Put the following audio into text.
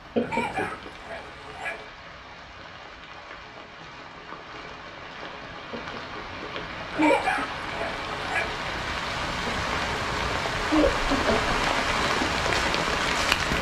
(no speech)